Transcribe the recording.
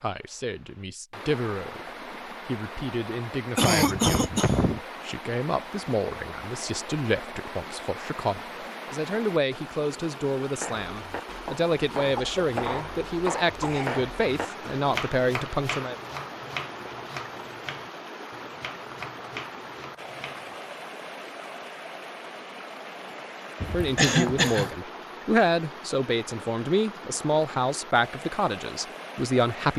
"I said Miss Devereux," he repeated in dignified review. "She came up this morning, and the sister left at once for Chicago." As I turned away, he closed his door with a slam, a delicate way of assuring me that he was acting in good faith and not preparing to puncture my... for an interview with Morgan, who had, so Bates informed me, a small house back of the cottages. It was the unhappy